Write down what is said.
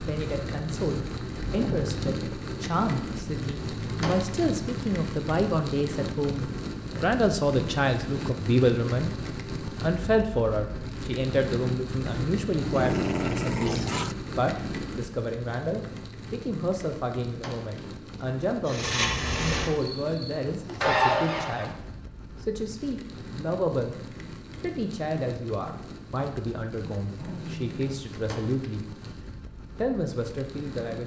very well consoled. Interested, charmed, Sydney. You are still speaking of the bygone days at home. Randall saw the child's look of bewilderment and felt for her. She entered the room looking unusually quiet and subdued, but, discovering Randall, picking herself again in a moment, and jumped on his knee. In the whole world, there isn't such a good child. Such a sweet, lovable, pretty child as you are. Why to be undergone? She faced it resolutely. Tell Miss Westerfield that I will